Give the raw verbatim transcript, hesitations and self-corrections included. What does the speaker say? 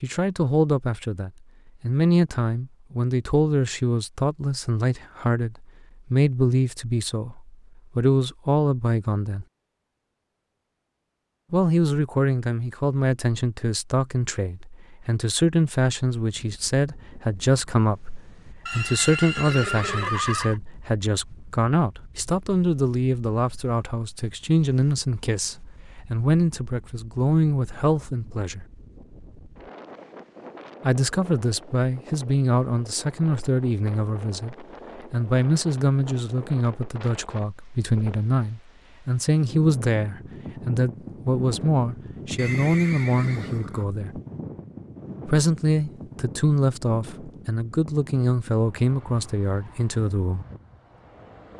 She tried to hold up after that, and many a time, when they told her she was thoughtless and light-hearted, made believe to be so, but it was all a bygone then. While he was recording them, he called my attention to his stock in trade, and to certain fashions which he said had just come up, and to certain other fashions which he said had just gone out. He stopped under the lee of the lobster outhouse to exchange an innocent kiss, and went into breakfast glowing with health and pleasure. I discovered this by his being out on the second or third evening of our visit, and by Missus Gummidge's looking up at the Dutch clock between eight and nine, and saying he was there, and that, what was more, she had known in the morning he would go there. Presently, the tune left off, and a good-looking young fellow came across the yard into the room.